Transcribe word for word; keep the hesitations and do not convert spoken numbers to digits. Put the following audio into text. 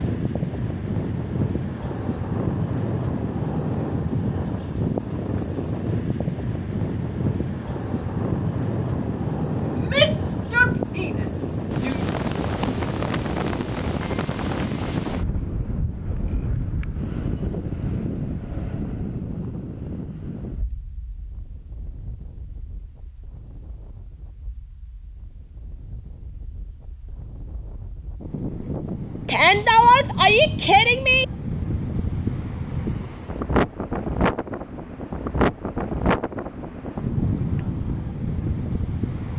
ten dollars? Are you kidding me?